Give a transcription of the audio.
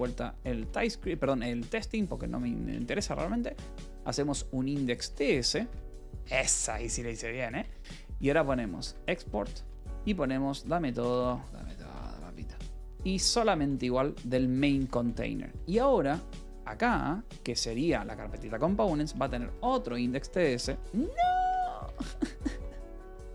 vuelta el TypeScript, perdón, el testing, porque no me interesa realmente. Hacemos un index.ts. Esa, ahí sí le hice bien, ¿eh? Y ahora ponemos export y ponemos dame todo, papita. Y solamente igual del main container. Y ahora, acá, que sería la carpetita components, va a tener otro index.ts. ¡No!